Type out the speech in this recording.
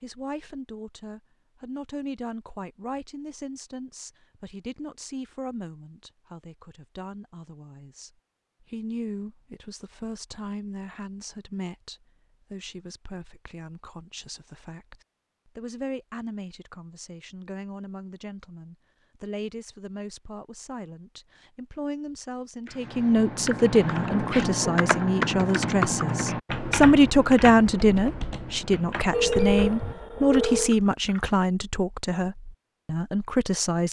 His wife and daughter had not only done quite right in this instance, but he did not see for a moment how they could have done otherwise. He knew it was the first time their hands had met, though she was perfectly unconscious of the fact. There was a very animated conversation going on among the gentlemen. The ladies for the most part were silent, employing themselves in taking notes of the dinner and criticising each other's dresses. Somebody took her down to dinner. She did not catch the name, nor did he seem much inclined to talk to her, and criticise